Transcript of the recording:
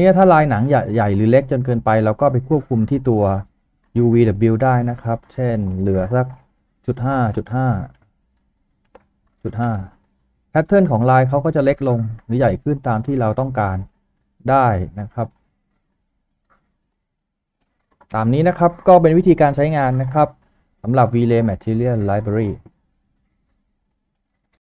นี่ถ้าลายหนังใหญ่หรือเล็กจนเกินไปเราก็ไปควบคุมที่ตัว UVW ได้นะครับเช่นเหลือสัก 0.5 แพทเทิร์นของลายเขาก็จะเล็กลงหรือใหญ่ขึ้นตามที่เราต้องการได้นะครับตามนี้นะครับก็เป็นวิธีการใช้งานนะครับสำหรับ V-Ray Material Library